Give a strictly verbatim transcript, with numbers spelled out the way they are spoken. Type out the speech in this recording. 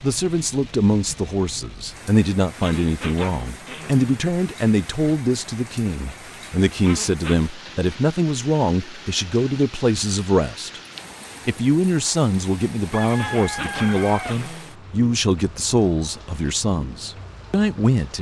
The servants looked amongst the horses, and they did not find anything wrong. And they returned, and they told this to the king. And the king said to them that if nothing was wrong, they should go to their places of rest. If you and your sons will get me the brown horse of the king of Lochlann, you shall get the souls of your sons. The giant went